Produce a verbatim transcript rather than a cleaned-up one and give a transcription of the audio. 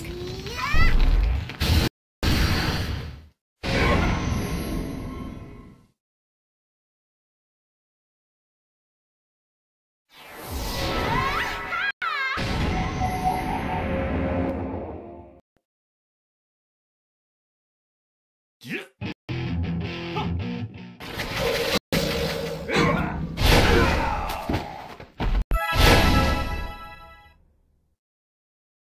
(no speech)